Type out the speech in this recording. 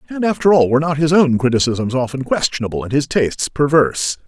And after all, were not his own criticisms often questionable and his tastes perverse?